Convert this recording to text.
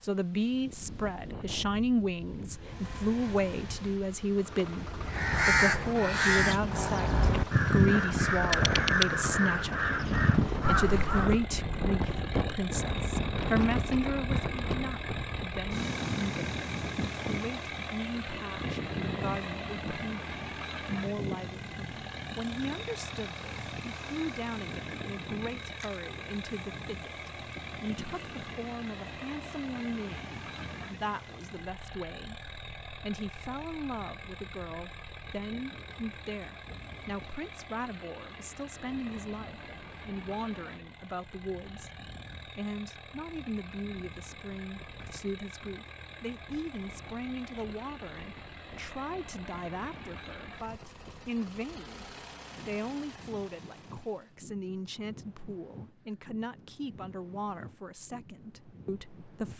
So the bee spread his shining wings and flew away to do as he was bidden, but before he was out of sight a greedy swallow made a snatch at him, and to the great grief of the Princess her messenger was not then even. A great green patch in the garden would prove a more lively company. When he understood this he flew down again in a great hurry into the thicket, and took the form of a handsome young man. That was the best way, and he fell in love with the girl then and there. Now Prince Ratibor was still spending his life in wandering about the woods, and not even the beauty of the spring could soothe his grief. They even sprang into the water and tried to dive after her, but in vain. They only floated like corks in the enchanted pool, and could not keep under water for a second. The